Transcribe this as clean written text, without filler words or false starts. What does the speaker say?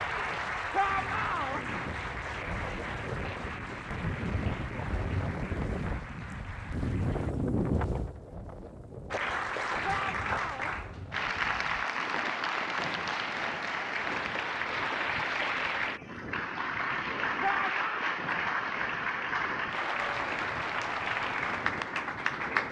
Come on!